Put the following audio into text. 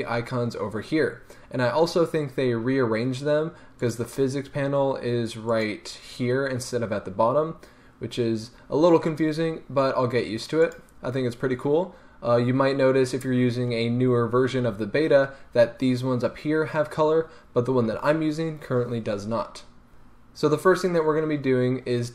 icons over here. And I also think they rearranged them because the physics panel is right here instead of at the bottom, which is a little confusing, but I'll get used to it. I think it's pretty cool. You might notice if you're using a newer version of the beta that these ones up here have color, but the one that I'm using currently does not. So the first thing that we're going to be doing is